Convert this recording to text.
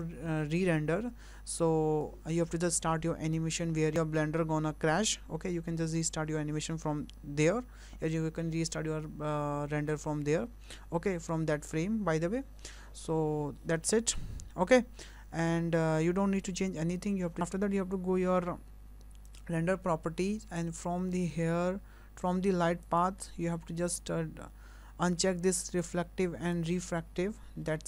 re-render. So you have to just start your animation where your Blender gonna crash. Okay, you can just restart your animation from there, and you can restart your render from there, okay, from that frame, by the way. So that's it. Okay, and you don't need to change anything. You have to, after that you have to go your render properties, and from the light path you have to just uncheck this reflective and refractive. That's